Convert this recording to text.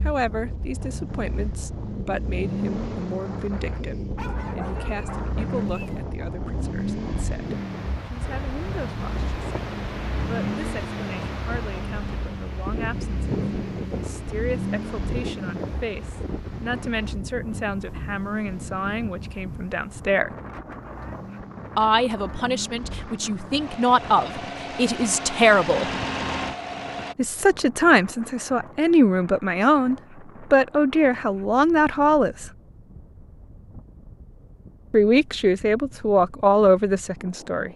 However, these disappointments but made him the more vindictive, and he cast an evil look at the other prisoners and said, "She's having windows washed," she said. But this explanation hardly accounted for her long absences, the mysterious exultation on her face, not to mention certain sounds of hammering and sawing which came from downstairs. "I have a punishment which you think not of. It is terrible." "It's such a time since I saw any room but my own. But oh dear, how long that hall is." For weeks she was able to walk all over the second story.